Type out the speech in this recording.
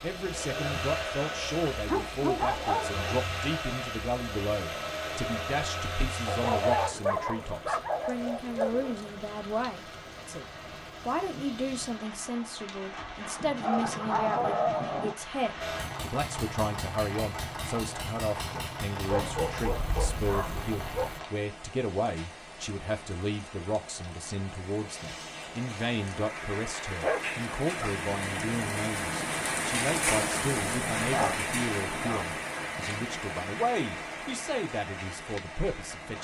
Every second, Dot felt sure they would fall backwards and drop deep into the gully below, to be dashed to pieces on the rocks and the treetops. Bringing kangaroos in a bad way, said. Why don't you do something sensible instead of messing about with its head? The blacks were trying to hurry on so as to cut off the kangaroo's retreat at the spur of the hill, where, to get away, she would have to leave the rocks and descend towards them. In vain Dot caressed her and caught her by endearing noses. She lay quite still, as if unable to hear or feel, as he reached away. "Away! You say that it is for the purpose of fetching